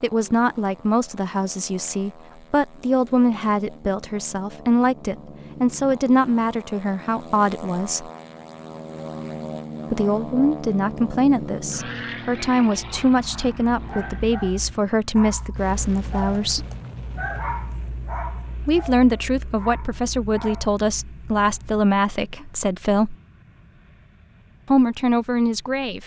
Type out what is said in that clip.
It was not like most of the houses you see, but the old woman had it built herself and liked it, and so it did not matter to her how odd it was. But the old woman did not complain at this. Her time was too much taken up with the babies for her to miss the grass and the flowers. "We've learned the truth of what Professor Woodley told us last Philomathic," said Phil. "Homer turned over in his grave."